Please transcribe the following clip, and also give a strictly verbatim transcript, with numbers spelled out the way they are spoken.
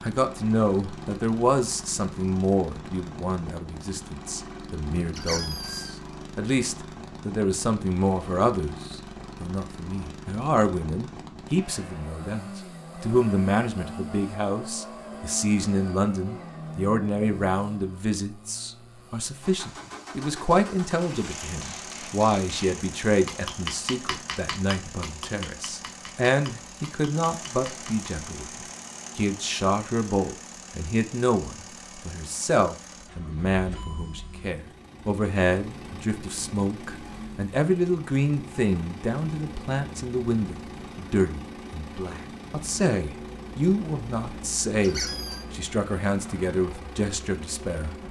I got to know that there was something more you'd want out of existence than mere dullness. At least, that there was something more for others, though not for me. There are women, heaps of them no doubt, to whom the management of a big house, the season in London, the ordinary round of visits, are sufficient. It was quite intelligible to him why she had betrayed Ethne's secret that night upon the terrace, and he could not but be gentle with her. He had shot her bolt, and hit no one but herself and the man for whom she cared. Overhead, a drift of smoke, and every little green thing down to the plants in the window, dirty and black. What say? You will not say. She struck her hands together with a gesture of despair.